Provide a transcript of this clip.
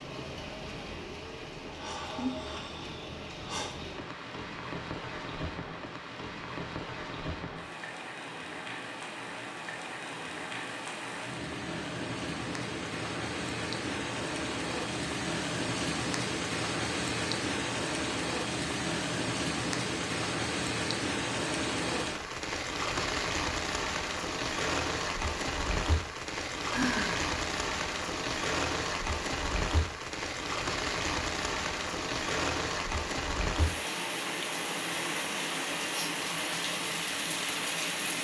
(no speech)